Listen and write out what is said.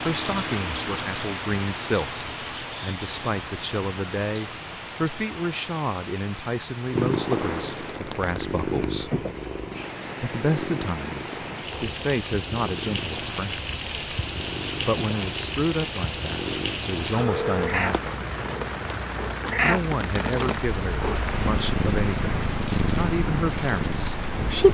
Her stockings were apple-green silk, and despite the chill of the day, her feet were shod in enticingly low slippers with brass buckles. At the best of times, his face has not a gentle expression. But when it is screwed up like that, it is almost unbearable. No one had ever given her much of anything, not even her parents.